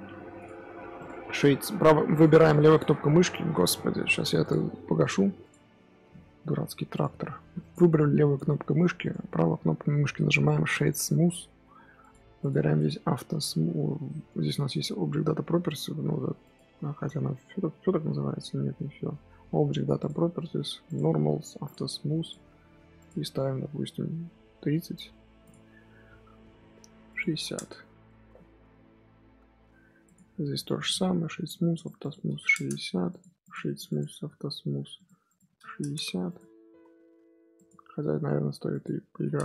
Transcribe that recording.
Шейдс. Выбираем левой кнопкой мышки. Господи, сейчас я это погашу. Дурацкий трактор. Выбрали левой кнопкой мышки. Правой кнопкой мышки нажимаем Shade Smooth. Выбираем здесь Auto Smooth. Здесь у нас есть Object Data Properties. Ну, да, хотя она все так называется. Нет, не все. Object Data Properties. Normals, Auto Smooth. И ставим, допустим, 30. 60. Здесь то же самое. Shade Smooth, Auto Smooth 60. Shade Smooth, Auto Smooth 60. Хотя, наверное, стоит и поиграть.